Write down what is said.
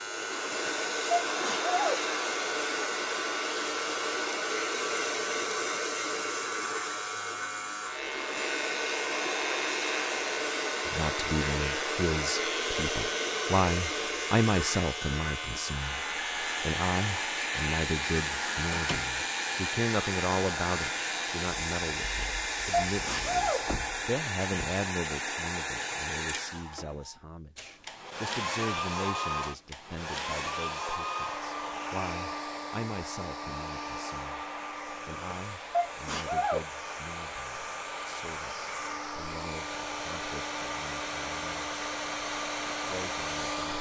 Not to be one of his people. Why, I myself am my concern, and I am neither good nor bad. We care nothing at all about it. Do not meddle with it. Admit it. They'll have an admirable time of it, and they receive zealous homage. Just observe the nation that is defended by the bold patriots. Why, I myself am my concern, and I am neither good nor bad. Service and love and conflict.